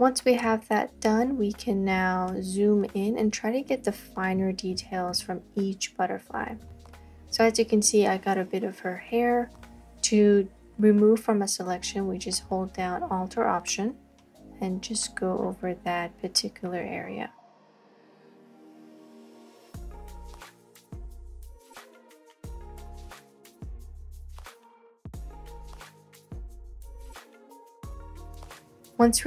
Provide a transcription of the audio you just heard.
Once we have that done, we can now zoom in and try to get the finer details from each butterfly. So as you can see, I got a bit of her hair. To remove from a selection, we just hold down Alt or Option and just go over that particular area. Once